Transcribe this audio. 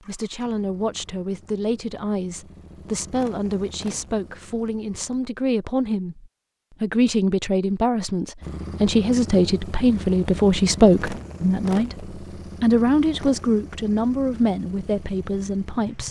Mr. Challoner watched her with dilated eyes, the spell under which she spoke falling in some degree upon him. Her greeting betrayed embarrassment, and she hesitated painfully before she spoke. That night, and around it was grouped a number of men with their papers and pipes.